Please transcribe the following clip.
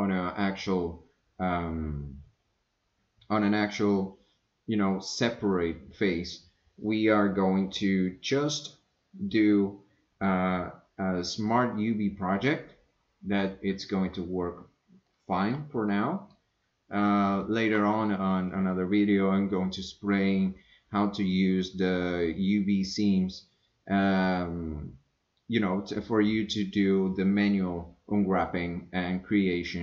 an actual separate face, we are going to just do a Smart UV project that it's going to work fine for now. Later on another video, I'm going to explain how to use the UV seams for you to do the manual unwrapping and creation